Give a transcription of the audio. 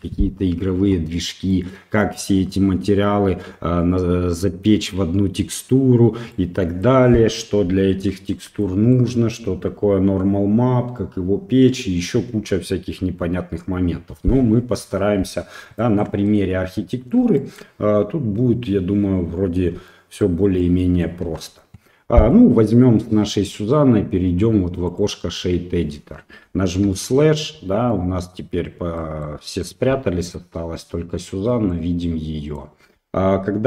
какие-то игровые движки, как все эти материалы запечь в одну текстуру и так далее, что для этих текстур нужно, что такое normal map, как его печь, и еще куча всяких непонятных моментов. Но мы постараемся на примере архитектуры. Тут будет, я думаю, вроде все более-менее просто. Ну, возьмем с нашей Сюзанной, перейдем вот в окошко Shade Editor. Нажму слэш, да, у нас теперь все спрятались, осталась только Сюзанна, видим ее. Когда